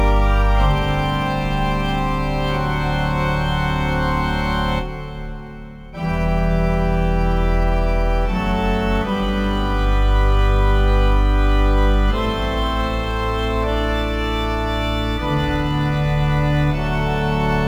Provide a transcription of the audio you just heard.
(no speech)